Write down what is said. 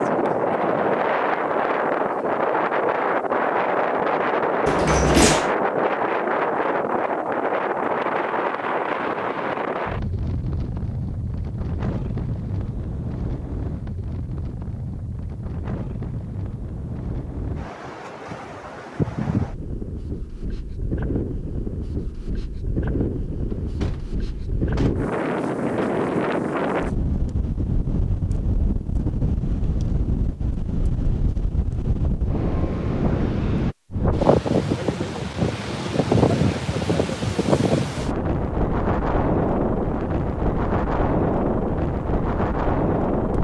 (no speech)